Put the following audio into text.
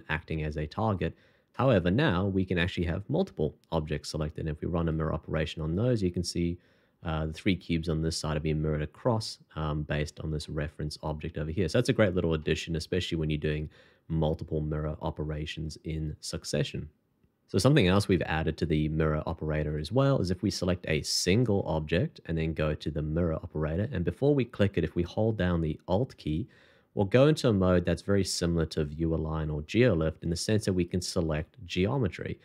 acting as a target. However, now we can actually have multiple objects selected. And if we run a mirror operation on those, you can see the 3 cubes on this side are being mirrored across based on this reference object over here. So that's a great little addition, especially when you're doing multiple mirror operations in succession. So something else we've added to the mirror operator as well is if we select a single object and then go to the mirror operator, and before we click it, if we hold down the Alt key, we'll go into a mode that's very similar to view align or geolift in the sense that we can select geometry.